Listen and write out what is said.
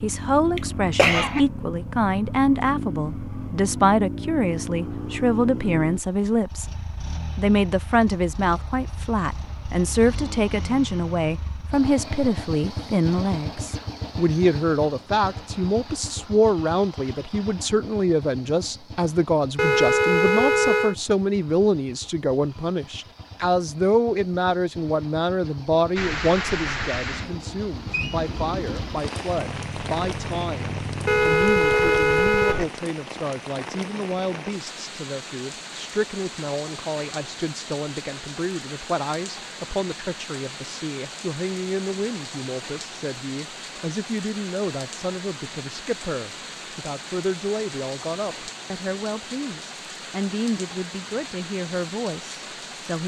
His whole expression was equally kind and affable, despite a curiously shriveled appearance of his lips. They made the front of his mouth quite flat and served to take attention away from his pitifully thin legs. When he had heard all the facts, Eumolpus swore roundly that he would certainly avenge us, as the gods were just and would not suffer so many villainies to go unpunished. As though it matters in what manner the body, once it is dead, is consumed, by fire, by flood, by time. The train of stars lights even the wild beasts to their food. Stricken with melancholy, I stood still and began to brood, with wet eyes, upon the treachery of the sea. "You're hanging in the wind, Eumolpus," said he, "as if you didn't know that son of a bitch of a skipper." Without further delay, they all got up. At her well pleased, and deemed it would be good to hear her voice.